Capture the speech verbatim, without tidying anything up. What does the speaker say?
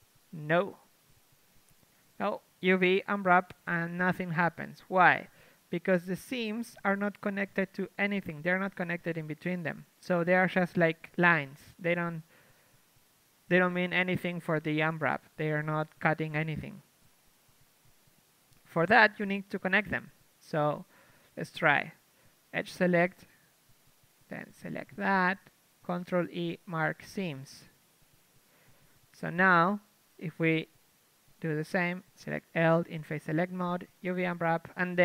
No. No, U V unwrap and nothing happens. Why? Because the seams are not connected to anything. They're not connected in between them. So they are just like lines. They don't they don't mean anything for the unwrap. They are not cutting anything. For that, you need to connect them. So let's try. Edge select, then select that, Control E, mark seams. So now, if we do the same, select L in face select mode, U V unwrap, and then